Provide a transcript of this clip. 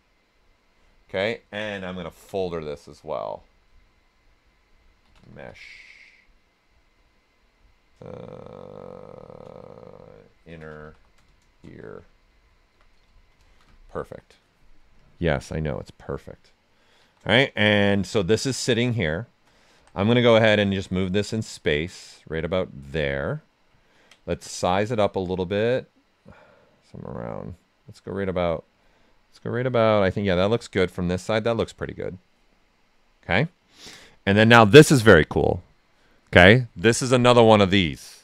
Okay, and I'm going to folder this as well. Mesh. Inner here. Perfect. Yes, I know, it's perfect. All right, and so this is sitting here. I'm going to go ahead and just move this in space right about there. Let's size it up a little bit. Somewhere around. Let's go right about, I think, yeah, that looks good from this side. That looks pretty good. Okay. And then now this is very cool. Okay. This is another one of these.